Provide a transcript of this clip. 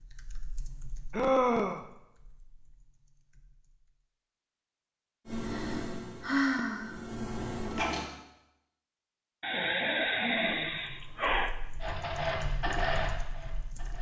(no speech)